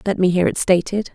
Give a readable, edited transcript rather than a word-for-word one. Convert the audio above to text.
Let me hear it stated.